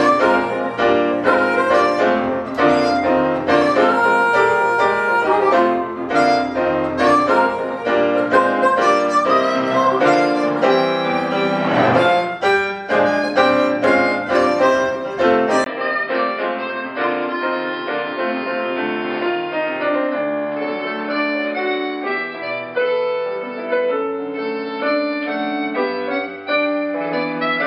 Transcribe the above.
(no speech)